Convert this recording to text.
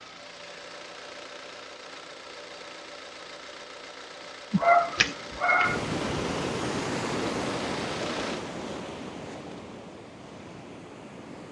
(no speech)